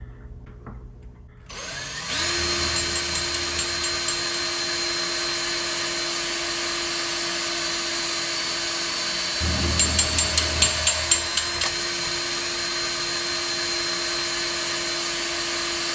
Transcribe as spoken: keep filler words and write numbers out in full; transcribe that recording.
(no speech)